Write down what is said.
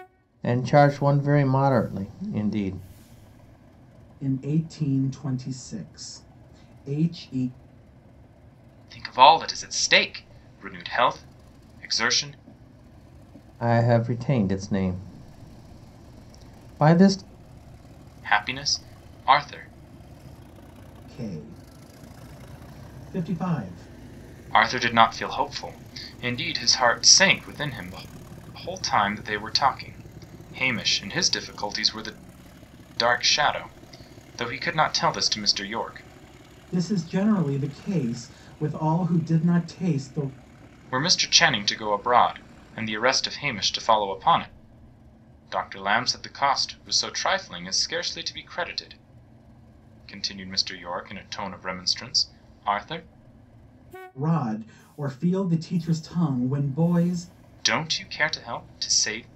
and charged one very moderately indeed. In 1826, H.E. Think of all that is at stake. Renewed health, exertion. I have retained its name. By this... Happiness, Arthur. K. 55. Arthur did not feel hopeful. Indeed, his heart sank within him the whole time that they were talking. Hamish and his difficulties were the dark shadow, though he could not tell this to Mr. York. This is generally the case with all who did not taste the... Were Mr. Channing to go abroad, and the arrest of Hamish to follow upon it, Dr. Lamb said the cost was so trifling as scarcely to be credited. Continued Mr. York in a tone of remonstrance. Arthur? Rod, or feel the teacher's tongue when boys... Don't you care to help to save